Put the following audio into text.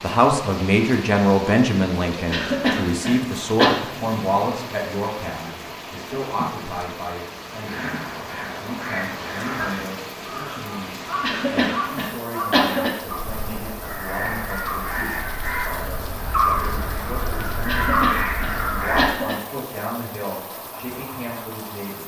the house of Major General Benjamin Lincoln to receive the sword of Cornwallis at Yorktown is still occupied by its descendants. Down the hill, shaking hands with his neighbors.